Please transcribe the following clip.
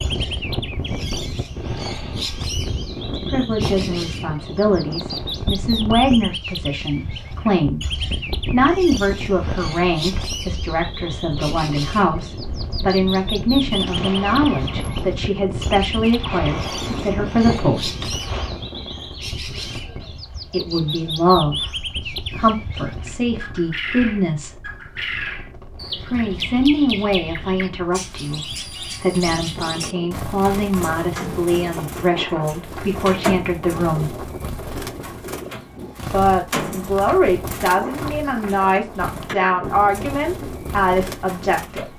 Privileges and responsibilities, Mrs. Wagner's position claimed, not in virtue of her rank as directress of the London House, but in recognition of the knowledge that she had specially acquired to fit her for the post. It would be love, comfort, safety, goodness. "Pray send me away if I interrupt you," said Madame Fontaine, pausing modestly on the threshold before she entered the room. "But, Glory, doesn't mean a nice knockdown argument," Alice objected.